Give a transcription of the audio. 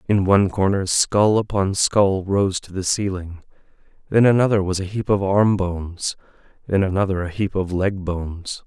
In one corner, skull upon skull rose to the ceiling. Then another was a heap of arm bones. Then another a heap of leg bones.